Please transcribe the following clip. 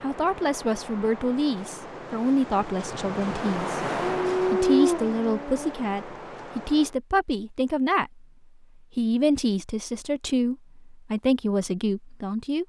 How thoughtless was Roberto Liz, for only thoughtless children tease. He teased the little pussycat. He teased the puppy, think of that. He even teased his sister too. I think he was a goop, don't you?